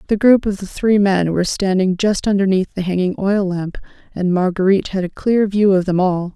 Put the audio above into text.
The group of the 3 men were standing just underneath the hanging oil lamp, and Marguerite had a clear view of them all.